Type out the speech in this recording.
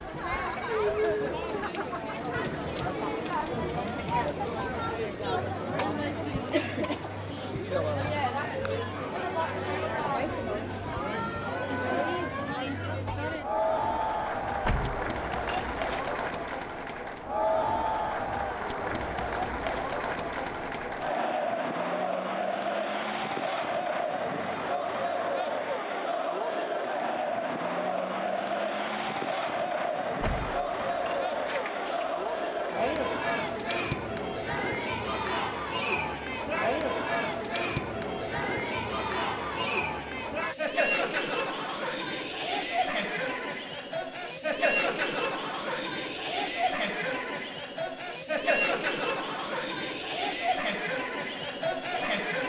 (no speech)